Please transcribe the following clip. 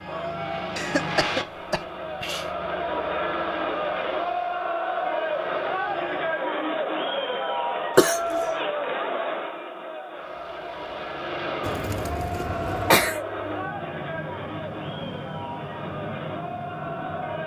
(no speech)